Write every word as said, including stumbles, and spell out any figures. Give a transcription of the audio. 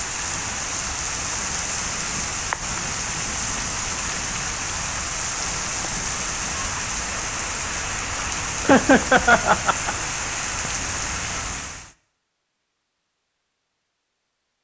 (no speech)